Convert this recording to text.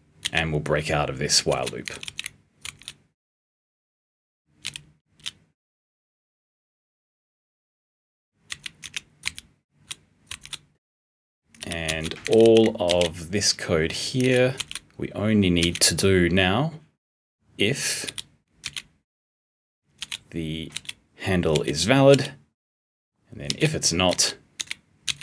And we'll break out of this while loop. And all of this code here, we only need to do now if the handle is valid, and then if it's not,